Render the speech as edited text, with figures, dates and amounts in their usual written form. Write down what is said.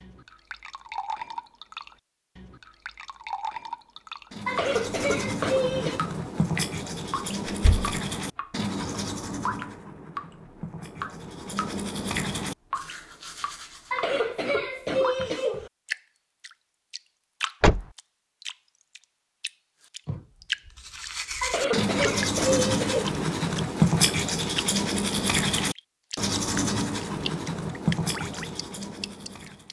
(no speech)